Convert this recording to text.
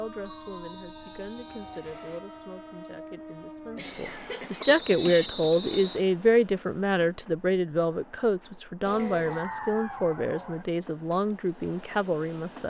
well-dressed woman has begun to consider the little smoking jacket indispensable. This jacket, we are told, is a very different matter to the braided velvet coats which were donned by our masculine forebears in the days of long drooping cavalry moustaches.